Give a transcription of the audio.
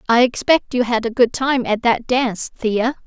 I expect you had a good time at that dance, Thea.